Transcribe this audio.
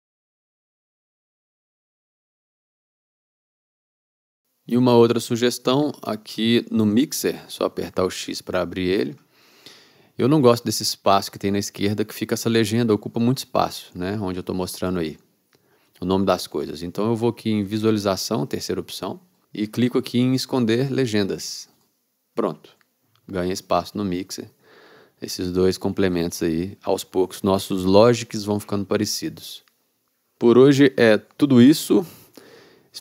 E uma outra sugestão, aqui no Mixer, só apertar o X para abrir ele. Eu não gosto desse espaço que tem na esquerda, que fica essa legenda, ocupa muito espaço, né? Onde eu estou mostrando aí o nome das coisas. Então eu vou aqui em visualização, terceira opção, e clico aqui em esconder legendas. Pronto, ganha espaço no Mixer. Esses dois complementos aí, aos poucos, nossos Logics vão ficando parecidos. Por hoje é tudo isso.